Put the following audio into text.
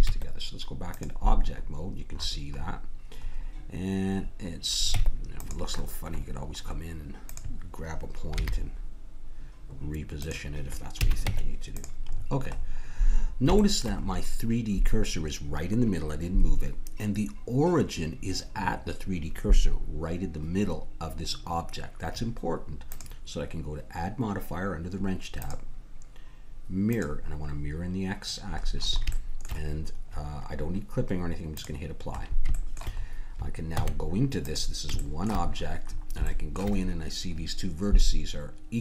these together. So let's go back into object mode. You can see that. And it's, you know, if it looks a little funny, you could always come in and grab a point and reposition it if that's what you think you need to do. Okay. Notice that my 3D cursor is right in the middle. I didn't move it. And the origin is at the 3D cursor right in the middle of this object. That's important. So I can go to Add Modifier under the Wrench tab, Mirror, and I want to mirror in the X-axis. And I don't need clipping or anything. I'm just going to hit Apply. I can now go into this. This is one object. And I can go in and I see these two vertices are equal.